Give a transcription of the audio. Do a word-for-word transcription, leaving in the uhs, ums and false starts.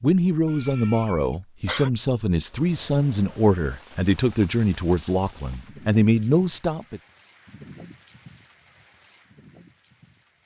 When he rose on the morrow, he set himself and his three sons in order, and they took their journey towards Lochlann, and they made no stop at